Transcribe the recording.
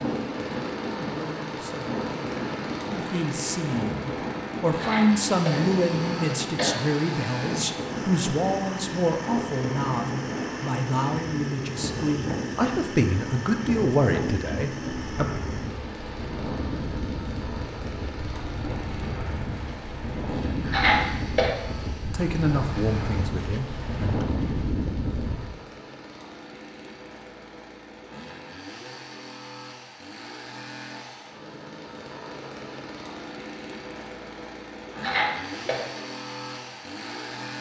You can see or find some ruin midst its very bells, whose walls more awful nod by thy religious glee. I have been a good deal worried today. Taken enough warm things with him.